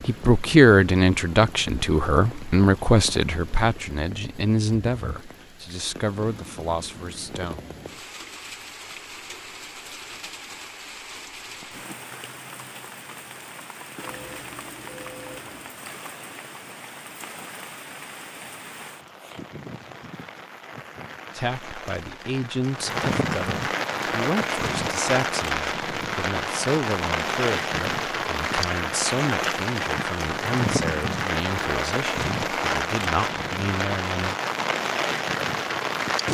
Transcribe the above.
He procured an introduction to her and requested her patronage in his endeavor to discover the Philosopher's Stone. Attacked by the agents of the devil, he went first to Saxony, but not so well on character, and encountered so much danger from the emissaries of the Inquisition that he did not remain there long.